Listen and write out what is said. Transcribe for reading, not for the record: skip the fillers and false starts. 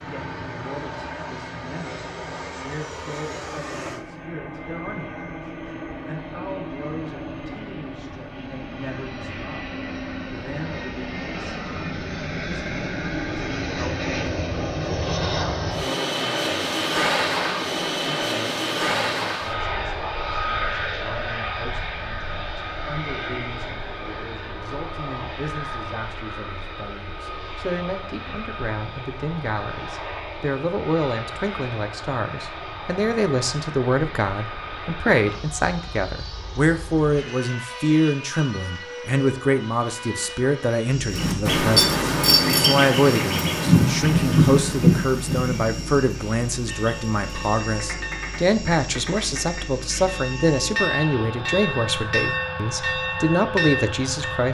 business disasters of his bones. So they met deep underground in the dim galleries, their little oil lamps twinkling like stars, and there they listened to the word of God, and prayed and sang together. Wherefore it was in fear and trembling, and with great modesty of spirit, that I entered into the presence. So I avoided him, shrinking close to the curbstone, and by furtive glances directing my progress. Dan Patch was more susceptible to suffering than a superannuated dray horse would be. Did not believe that Jesus Christ